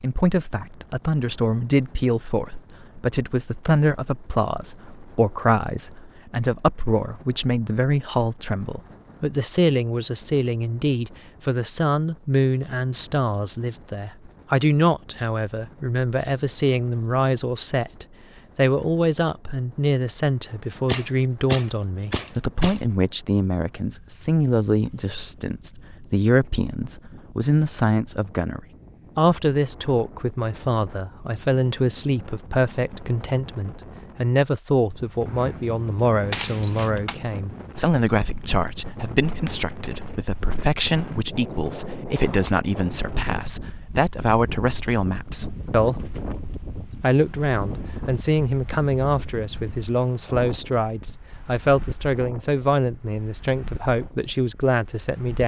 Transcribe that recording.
In point of fact, a thunderstorm did peal forth, but it was the thunder of applause, or cries, and of uproar which made the very hall tremble. But the ceiling was a ceiling indeed, for the sun, moon, and stars lived there. I do not, however, remember ever seeing them rise or set. They were always up and near the centre before the dream dawned on me. But the point in which the Americans singularly distanced the Europeans was in the science of gunnery. After this talk with my father, I fell into a sleep of perfect contentment, and never thought of what might be on the morrow till the morrow came. Selenographic charts have been constructed with a perfection which equals, if it does not even surpass, that of our terrestrial maps. I looked round, and seeing him coming after us with his long slow strides, I fell to struggling so violently in the strength of hope that she was glad to set me down.